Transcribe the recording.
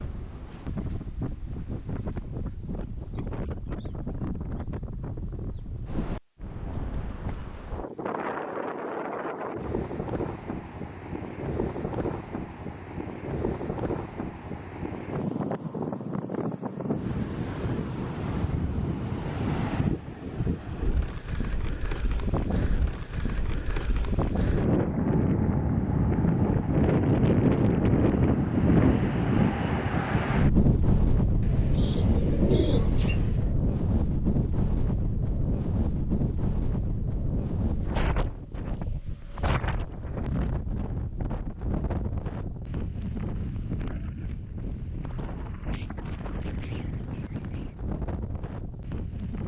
(no speech)